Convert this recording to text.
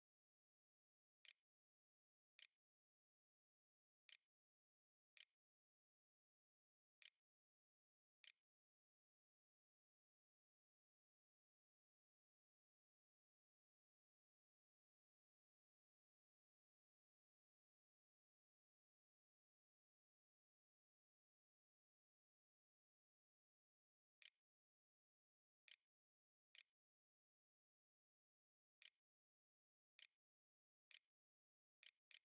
(no speech)